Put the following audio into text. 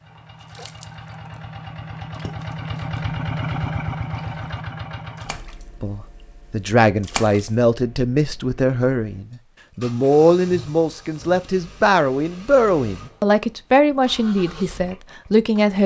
The dragonflies melted to mist with their hurrying. The mole in his moleskins left his burrowing. I like it very much indeed, he said, looking at her